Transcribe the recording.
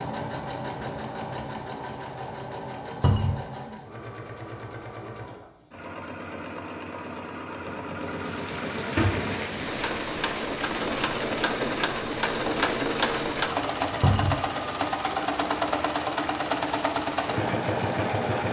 (no speech)